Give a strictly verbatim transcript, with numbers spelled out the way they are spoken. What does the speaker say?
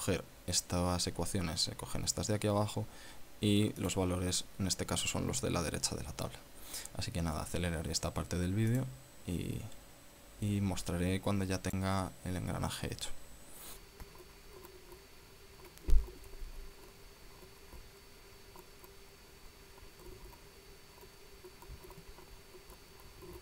coger estas ecuaciones, se cogen estas de aquí abajo y los valores en este caso son los de la derecha de la tabla. Así que nada, aceleraré esta parte del vídeo y, y mostraré cuando ya tenga el engranaje hecho.